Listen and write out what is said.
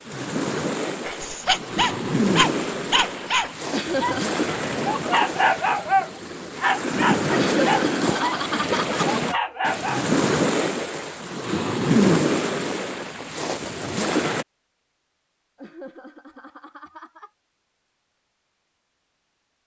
(no speech)